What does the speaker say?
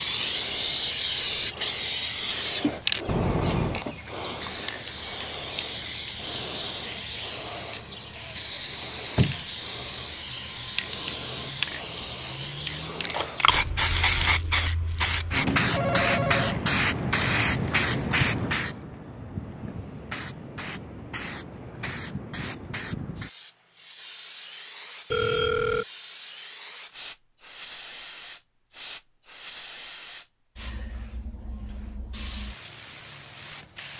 (no speech)